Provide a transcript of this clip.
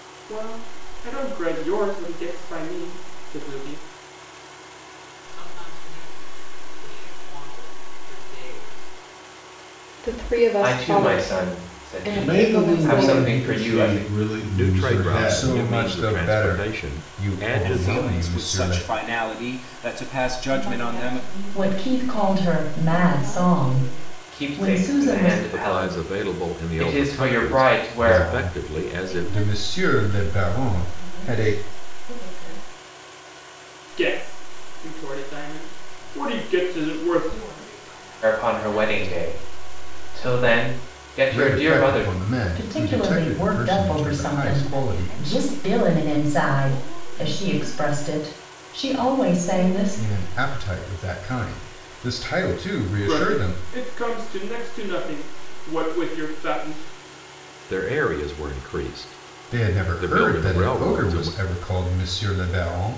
Well, I don't grant yours when he gets by me, said Ruby. The three of us. I too, my son, said he. Have something for you. Really new trade routes, so much the better. You added feelings with such finality that to pass judgment on them. When Keith called her mad song. Keep when Susan was supplies available in the it is for your bride to wear effectively as if the Monsieur le Baron had a guess, retorted Diamond. What he gets isn't worth upon her wedding day. Till then, get your dear mother particularly worked up over something. Just feeling it inside, as she expressed it. She always sang this. An appetite of that kind. This title, too, reassured them. It comes to next to nothing, what with your fountains. Their areas were increased. They had never heard that an ogre was ever called Monsieur le Baron.